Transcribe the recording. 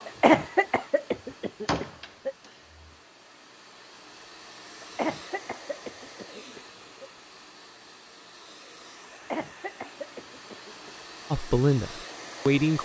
Belinda, waiting